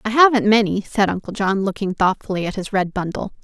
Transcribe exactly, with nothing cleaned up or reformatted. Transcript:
"I haven't many," said Uncle John, looking thoughtfully at his red bundle.